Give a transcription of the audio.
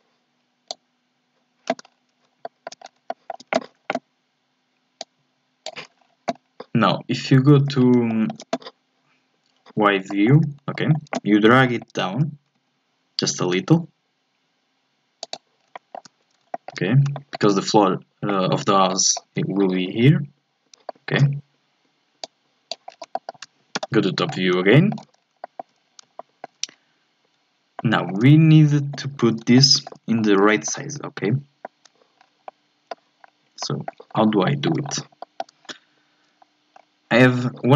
Now if you go to Y view, okay, you drag it down just a little, okay, because the floor of the house it will be here, okay. Go to top view again. Now we need to put this in the right size, okay. So how do I do it? I have one